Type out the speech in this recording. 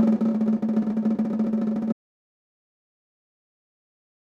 (no speech)